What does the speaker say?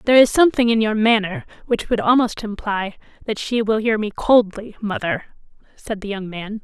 There is something in your manner which would almost imply that she will hear me coldly, mother," said the young man.